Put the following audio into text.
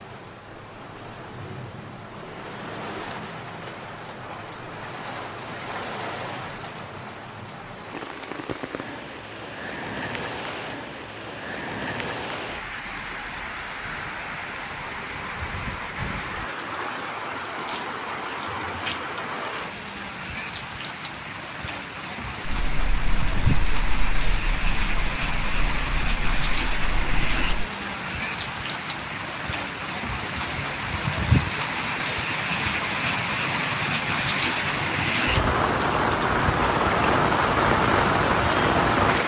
(no speech)